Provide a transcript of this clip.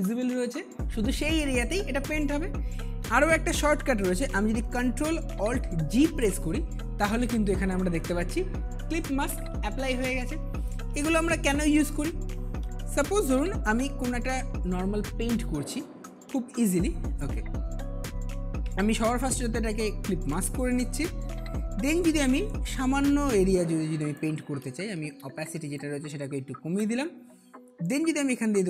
Visible রয়েছে, শুধু সেই এরিয়াতেই এটা পেন্ট হবে। আরও একটা শর্টকাট রয়েছে, আমি যদি Ctrl-Alt-G প্রেস করি তাহলে কিন্তু এখানে আমরা দেখতে পাচ্ছি ক্লিপ মাস্ক অ্যাপ্লাই হয়ে গেছে। এগুলো আমরা কেন ইউজ করি? সাপোজ ধরুন আমি কোনো একটা নর্মাল পেইন্ট করছি খুব ইজিলি, ওকে, আমি সবার ফার্স্টে এটাকে ক্লিপ মাস্ক করে নিচ্ছি। দেন যদি আমি সামান্য এরিয়া যদি আমি পেইন্ট করতে চাই, আমি অপাসিটি যেটা রয়েছে সেটাকে একটু কমিয়ে দিলাম। দেন যদি আমি এখান দিয়ে